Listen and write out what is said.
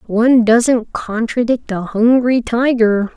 One doesn't contradict a hungry tiger.